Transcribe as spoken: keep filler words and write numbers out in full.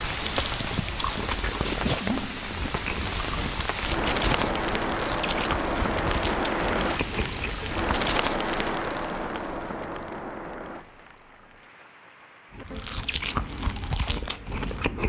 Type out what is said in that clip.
(no speech)